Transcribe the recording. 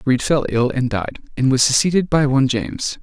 Reed fell ill and died, and was succeeded by one James.